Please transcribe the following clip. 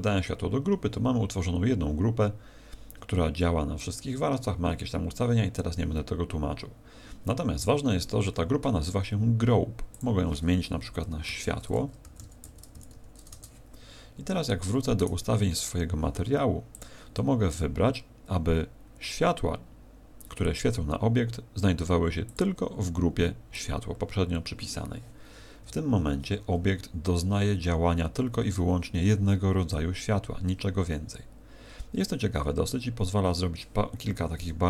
Dania światło do grupy, to mamy utworzoną jedną grupę, która działa na wszystkich warstwach, ma jakieś tam ustawienia i teraz nie będę tego tłumaczył. Natomiast ważne jest to, że ta grupa nazywa się group. Mogę ją zmienić na przykład na światło. I teraz jak wrócę do ustawień swojego materiału, to mogę wybrać, aby światła, które świecą na obiekt, znajdowały się tylko w grupie światło poprzednio przypisanej. W tym momencie obiekt doznaje działania tylko i wyłącznie jednego rodzaju światła, niczego więcej. Jest to ciekawe dosyć i pozwala zrobić kilka takich bardzo